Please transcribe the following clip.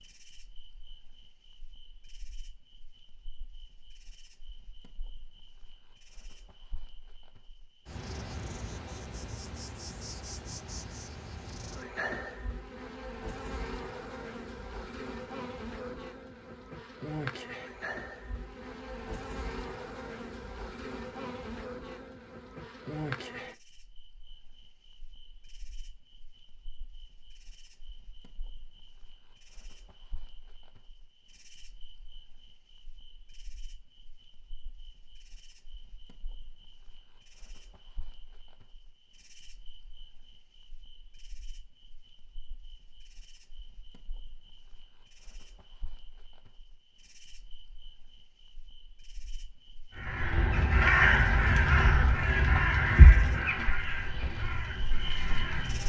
(no speech)